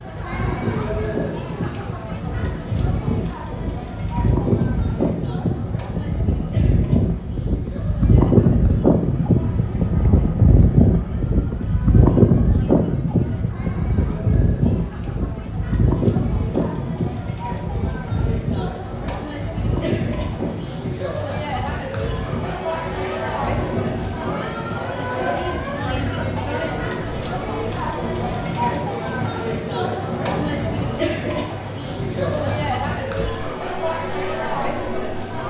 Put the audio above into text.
(no speech)